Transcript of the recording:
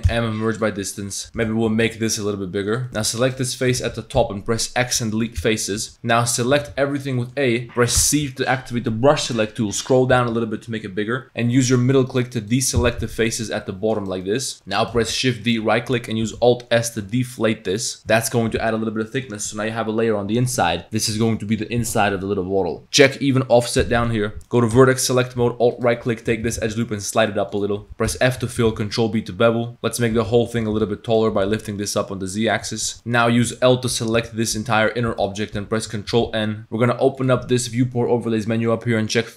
and merge by distance. Maybe we'll make this a little bit bigger. Now select this face at the top and press X and delete faces. Now select everything with A, press C to activate the brush select tool, scroll down a little bit to make it bigger, and use your middle click to deselect the faces at the bottom like this. Now press Shift D, right click, and use Alt S to deflate this. That's going to add a little bit of thickness, so now you have a layer on the inside. This is going to be the inside of the little waddle. Check even offset down here. Go to vertex select mode, Alt right click, take this edge loop and slide it up a little. Press F to fill, Control B to bevel. Let's make the whole thing a little bit taller by lifting this up on the Z axis. Now use L to select this entire inner object and press Control N. We're going to open up this viewport overlays menu up here and check